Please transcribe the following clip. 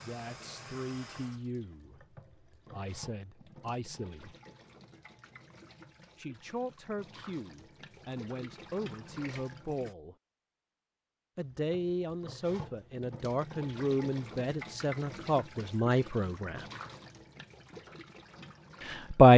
That's 3 to you. I said icily. She chalked her cue and went over to her ball. A day on the sofa in a darkened room in bed at 7 o'clock was my program.